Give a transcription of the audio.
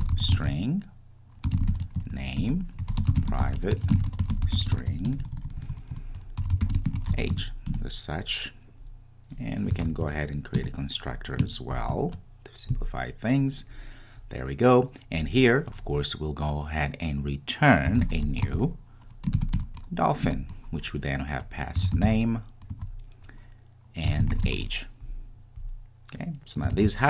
string name private string age as such. And we can go ahead and create a constructor as well to simplify things. There we go. And here, of course, we'll go ahead and return a new dolphin, which we then have pass name and age. Okay, so now these have